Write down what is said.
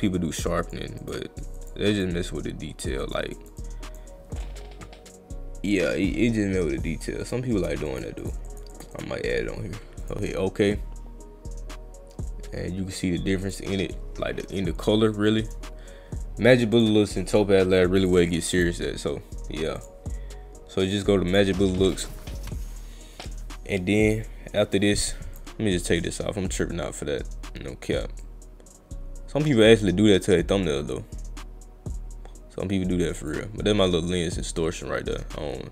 people do sharpening, but they just mess with the detail. Like, yeah, it just mess with the detail. Some people like doing that though. I might add it on here. So hit OK, and you can see the difference in it, like in the color. Really, Magic Bullet Looks and Topaz Lab really where it gets serious at. So yeah, so just go to Magic Bullet Looks, and then after this, let me just take this off. I'm tripping out for that. No cap. Some people actually do that to their thumbnail though. Some people do that for real. But that's my little lens distortion right there.